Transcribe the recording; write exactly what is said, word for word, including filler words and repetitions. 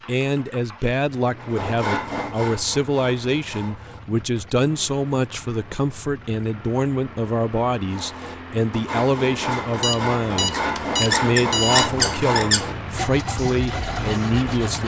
And as bad luck would have it, our civilization, which has done so much for the comfort and adornment of our bodies and the elevation of our minds, has made lawful killing frightfully and needlessly